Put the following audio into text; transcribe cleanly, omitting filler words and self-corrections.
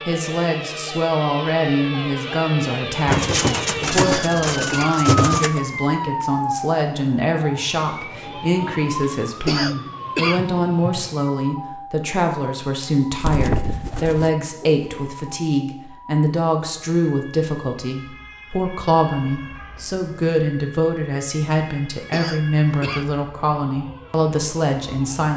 His legs swell already and his gums are attached. The poor fellow is lying under his blankets on the sledge, and every shock increases his pain. They went on more slowly. The travelers were soon tired. Their legs ached with fatigue, and the dogs drew with difficulty. Poor Clogherne, so good and devoted as he had been to every member of the little colony, followed the sledge in silence.